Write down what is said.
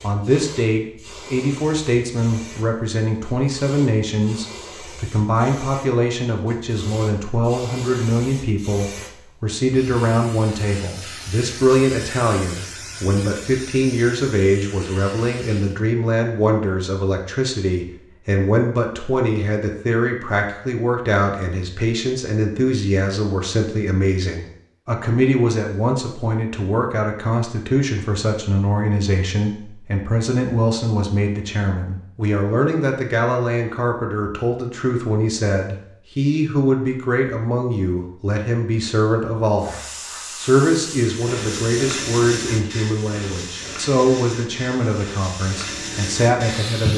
On this date, 84 statesmen representing 27 nations, the combined population of which is more than 1,200 million people, were seated around one table. This brilliant Italian, when but 15 years of age, was reveling in the dreamland wonders of electricity, and when but 20 had the theory practically worked out, and his patience and enthusiasm were simply amazing. A committee was at once appointed to work out a constitution for such an organization, and President Wilson was made the chairman. We are learning that the Galilean carpenter told the truth when he said, "He who would be great among you, let him be servant of all." Service is one of the greatest words in human language. So was the chairman of the conference, and sat at the head of